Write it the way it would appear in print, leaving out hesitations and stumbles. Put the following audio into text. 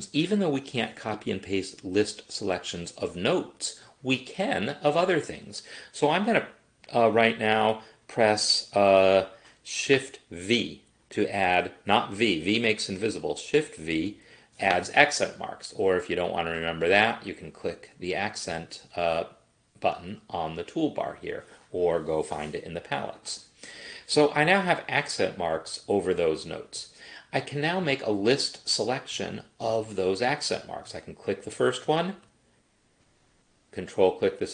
Even though we can't copy and paste list selections of notes, we can of other things. So I'm going to right now press Shift V to add, not V, V makes invisible, Shift V adds accent marks. Or if you don't want to remember that, you can click the accent button on the toolbar here, or go find it in the palettes. So I now have accent marks over those notes. I can now make a list selection of those accent marks. I can click the first one, Control click this